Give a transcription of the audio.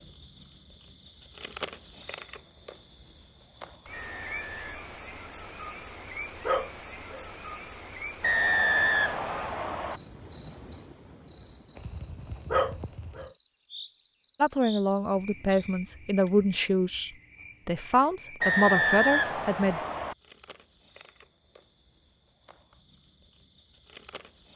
Clattering along over the pavement in their wooden shoes, they found that Mother Vedder had made